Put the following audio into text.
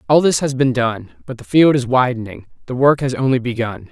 All this has been done, but the field is widening. The work has only begun.